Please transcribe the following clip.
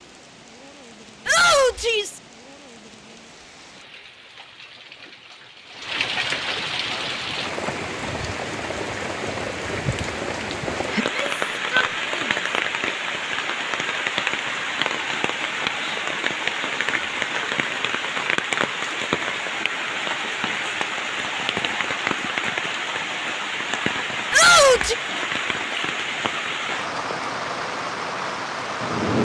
Oh, jeez!